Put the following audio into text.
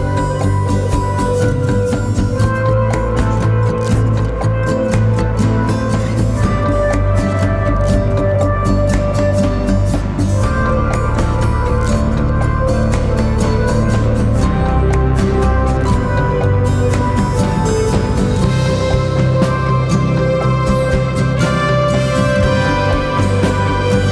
(no speech)